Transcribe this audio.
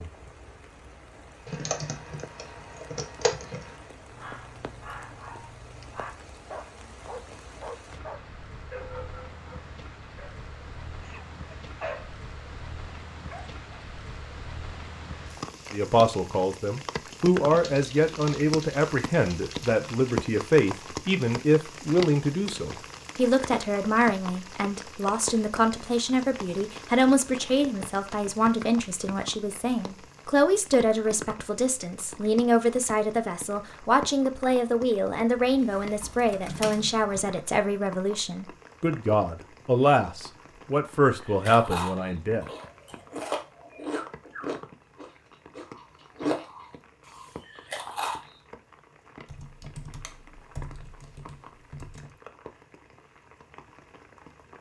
The apostle calls them, who are as yet unable to apprehend that liberty of faith, even if willing to do so. He looked at her admiringly, and, lost in the contemplation of her beauty, had almost betrayed himself by his want of interest in what she was saying. Chloe stood at a respectful distance, leaning over the side of the vessel, watching the play of the wheel and the rainbow in the spray that fell in showers at its every revolution. Good God! Alas! What first will happen when I am dead?